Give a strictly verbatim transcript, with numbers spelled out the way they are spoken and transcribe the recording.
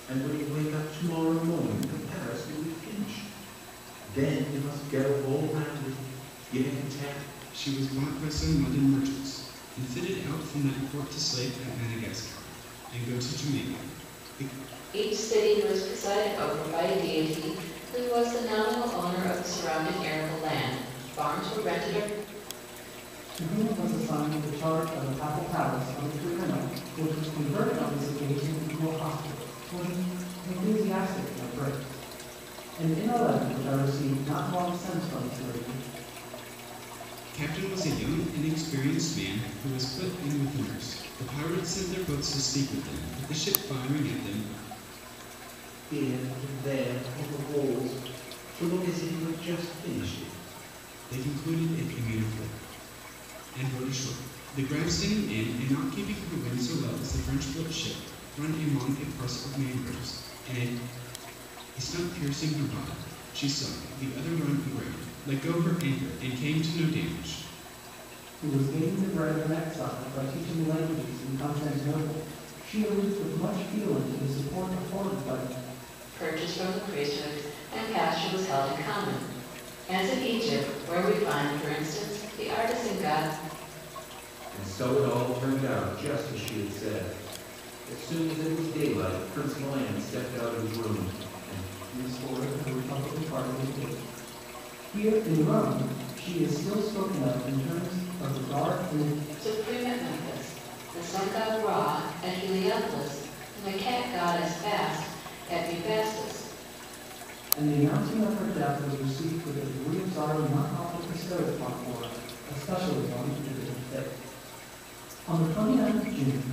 And when you wake up tomorrow morning, the comparison will be finished. Then you must go all round it, giving a tap. She was bought by some London merchants, and fitted out from that port to slave at Madagascar, and go to Jamaica. Each city was presided over by a deity who was the nominal owner of the surrounding arable land. Farms were rented. To whom was assigned the charge of the papal palace on the Twickenham, which was converted on this occasion into a hospital, was enthusiastic at birth. And in a letter which I received not long since from this lady, Captain was a young, inexperienced man who was put in with the nurse. The pirates sent their boats to speak with them, with the ship firing at them. Here and there on the walls, to look as if you had just finished it. They concluded it immediately, and rowed ashore. The ground standing in, and not keeping the wind so well as the French-built ship, run among a parcel of mangroves, and it, a stump piercing her bottom. She sunk, the other run aground, let go her anchor, and came to no damage. Who was gaining the bread of exile by teaching languages in Constantinople, she alludes with much feeling to the support afforded by them. Purchased from the priesthood, and pasture was held in common. As in Egypt, where we find, for instance, the artisan god. And so it all turned out just as she had said. As soon as it was daylight, Prince Milan stepped out of his room and restored the Republican part of his gate. Here in Rome, she is still spoken of in terms of the dark and supreme at Memphis, the sun god Ra at Heliopolis, and the cat goddess Fast at Bubastis. And the announcement of her death was received with a degree of sorrow not often bestowed upon her, especially one who did it fit. On the twenty-ninth of June,